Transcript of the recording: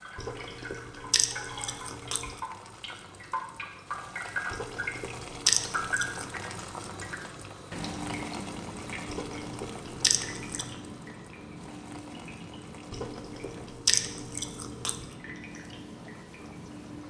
(no speech)